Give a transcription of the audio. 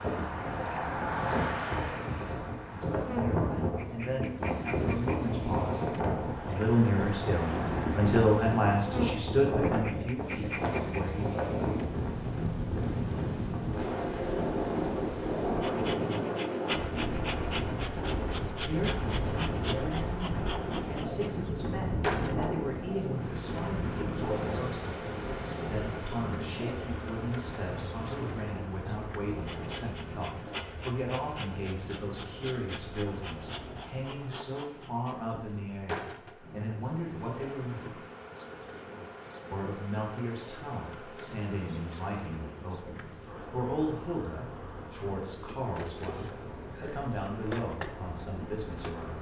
And then, after a moment's pause, a little nearer still, until at last she stood within a few feet of where he lay. The Earthling seemed very kind. He had 6 of his men, and then they were eating one of the swine pigs while they roasted it. Then, upon the shaky wooden steps, Otto ran without waiting for a second thought, for he had often gazed at those curious buildings, hanging so far up in the air, and had wondered what they were made or of Melchior's tower, standing invitingly open, for old Hilda, Schwartz Carl's wife, had come down below upon some business errand.